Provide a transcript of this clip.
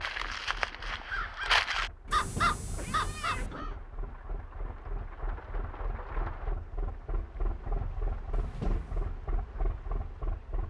(no speech)